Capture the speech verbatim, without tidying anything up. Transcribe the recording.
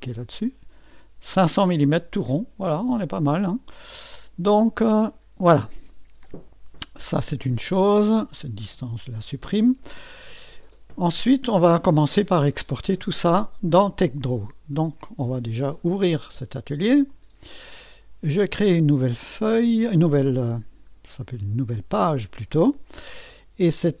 qui est là-dessus. cinq cents millimètres tout rond, voilà, on est pas mal. Hein. Donc, euh, voilà. Ça, c'est une chose. Cette distance, je la supprime. Ensuite, on va commencer par exporter tout ça dans TechDraw. Donc, on va déjà ouvrir cet atelier. Je vais créer une nouvelle feuille, une nouvelle, ça s'appelle une nouvelle page plutôt. Et cette